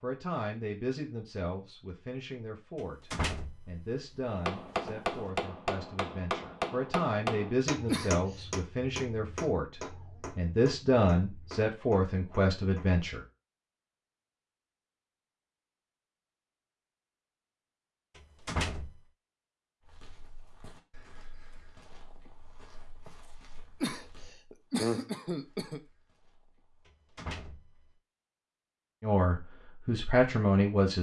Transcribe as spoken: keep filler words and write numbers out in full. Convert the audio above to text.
For a time they busied themselves with finishing their fort, and this done, set forth in quest of adventure. For a time they busied themselves with finishing their fort, and this done, set forth in quest of adventure. Or whose patrimony was his